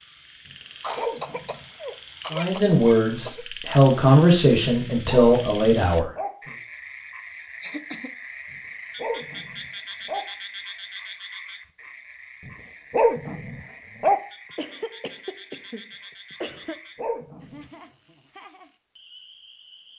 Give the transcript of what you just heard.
Signs and words held conversation until a late hour.